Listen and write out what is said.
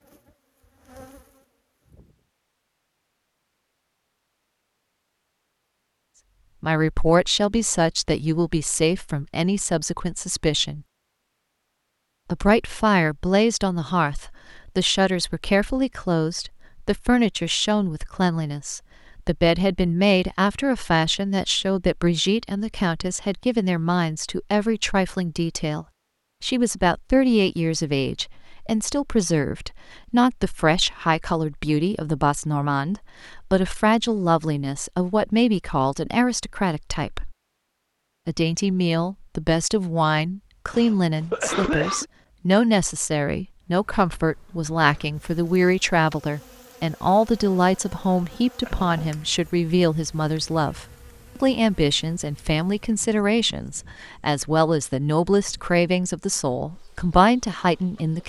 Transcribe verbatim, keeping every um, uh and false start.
My report shall be such that you will be safe from any subsequent suspicion." A bright fire blazed on the hearth. The shutters were carefully closed. The furniture shone with cleanliness. The bed had been made after a fashion that showed that Brigitte and the Countess had given their minds to every trifling detail. She was about thirty-eight years of age, and still preserved, not the fresh, high-colored beauty of the Basse Normande, but a fragile loveliness of what may be called an aristocratic type. A dainty meal, the best of wine, clean linen, slippers, no necessary, no comfort was lacking for the weary traveler, and all the delights of home heaped upon him should reveal his mother's love. Ambitions and family considerations, as well as the noblest cravings of the soul, combined to heighten in the